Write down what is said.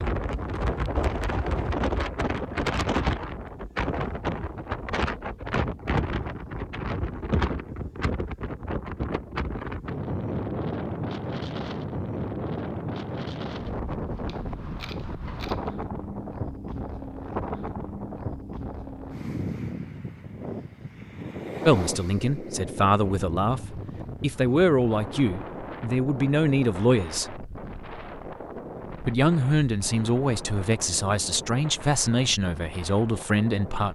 Well, Mr. Lincoln, said Father with a laugh, if they were all like you, there would be no need of lawyers. But young Herndon seems always to have exercised a strange fascination over his older friend and partner.